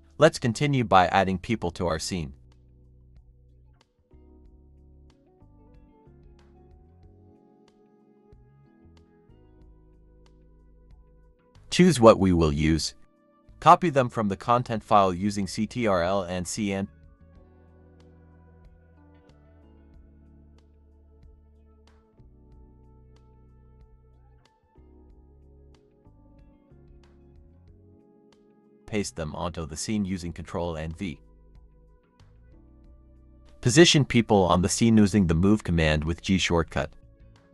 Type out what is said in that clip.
Let's continue by adding people to our scene. Choose what we will use. Copy them from the content file using Ctrl and Cn. Paste them onto the scene using Ctrl and V. Position people on the scene using the Move command with G shortcut.